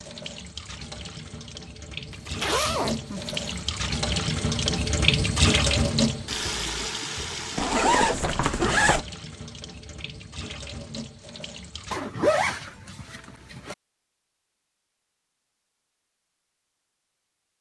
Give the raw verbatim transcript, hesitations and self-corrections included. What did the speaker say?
(no speech)